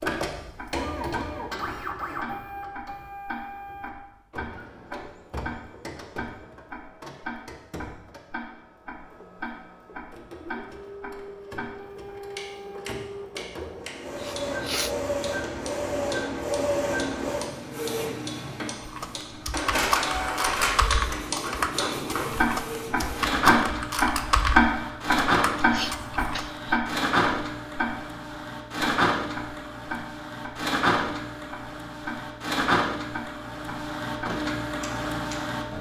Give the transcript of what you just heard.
(no speech)